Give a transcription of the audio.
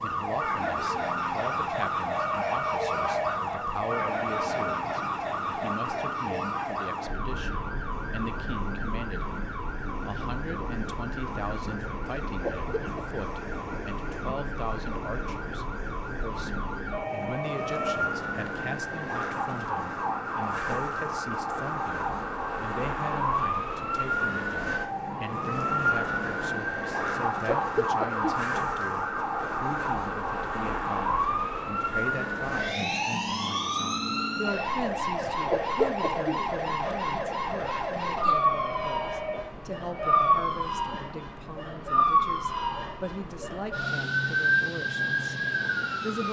But we often see all the captains and officers with the power of the Assyrians, that he must take men for the expedition. And the king commanded him 120,000 fighting men on foot, and 12,000 archers, horsemen. And when the Egyptians had cast them out from them, and the plague had ceased from them, and they had a mind to take them again, and bring them back to their service. So that which I intend to do, prove ye if it be of God, and pray that God may strengthen my design. The old prince used to approve of them for their hands' work when they came to him with bills, to help with the harvest or to dig ponds and ditches, but he disliked them for their boorishness. Visible